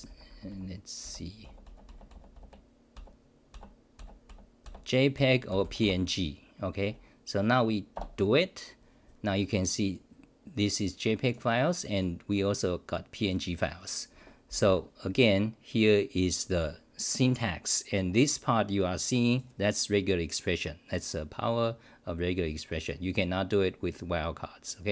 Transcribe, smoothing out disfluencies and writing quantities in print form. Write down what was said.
And let's see. JPEG or PNG. Okay, so now we do it. Now you can see this is JPEG files, and we also got PNG files. So again, here is the syntax, and this part you are seeing, that's regular expression. That's the power of regular expression. You cannot do it with wildcards. Okay.